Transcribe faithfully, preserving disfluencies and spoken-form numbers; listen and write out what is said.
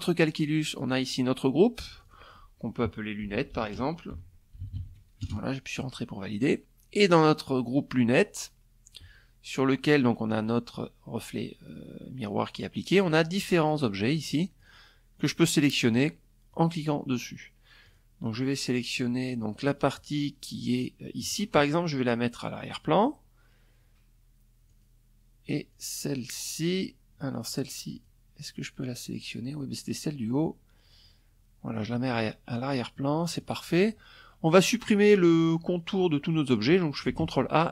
notre calculus, on a ici notre groupe, qu'on peut appeler lunettes par exemple. Voilà, je suis rentré pour valider. Et dans notre groupe lunettes, sur lequel donc on a notre reflet euh, miroir qui est appliqué, on a différents objets ici que je peux sélectionner en cliquant dessus. Donc je vais sélectionner donc la partie qui est ici, par exemple, je vais la mettre à l'arrière-plan. Et celle-ci, alors celle-ci, est-ce que je peux la sélectionner? Oui, mais c'était celle du haut. Voilà, je la mets à l'arrière-plan, c'est parfait. On va supprimer le contour de tous nos objets, donc je fais contrôle A